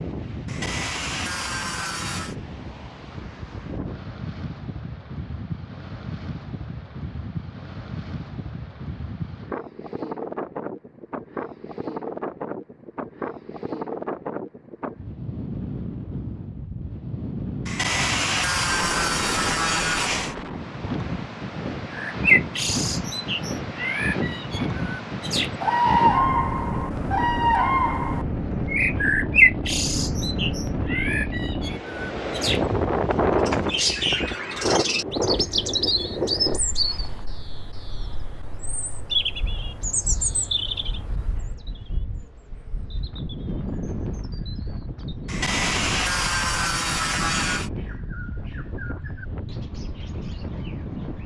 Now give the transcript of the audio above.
(no speech)